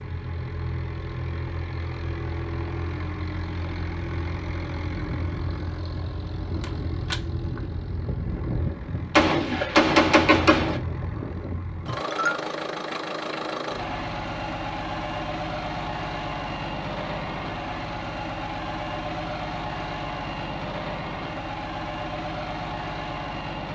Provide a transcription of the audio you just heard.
(no speech)